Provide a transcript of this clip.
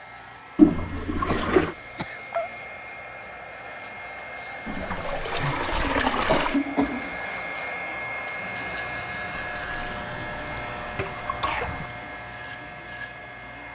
(no speech)